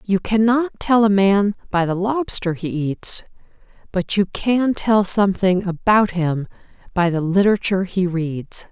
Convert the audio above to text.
You cannot tell a man by the lobster he eats, but you can tell something about him by the literature he reads.